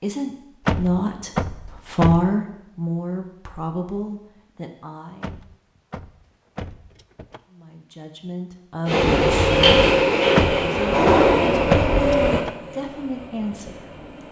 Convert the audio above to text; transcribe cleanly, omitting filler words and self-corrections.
Is it not far more probable that I, my judgment of myself, is a definite answer?